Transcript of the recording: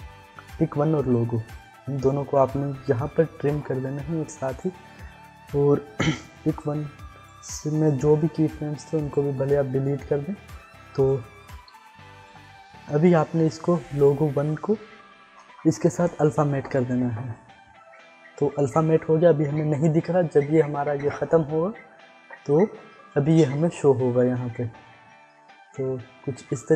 Pick 1 और लोगो, इन दोनों को आपने यहाँ पर ट्रिम कर देना है एक साथ ही। और पिक 1 में जो भी की फ्रेम्स थे उनको भी भले आप डिलीट कर दें। तो अभी आपने इसको लोगो 1 को इसके साथ अल्फ़ामेट कर देना है। तो अल्फ़ामेट हो गया, अभी हमें नहीं दिख रहा। जब ये हमारा ये ख़त्म होगा तो अभी ये हमें शो होगा यहाँ पे। तो कुछ इस तरह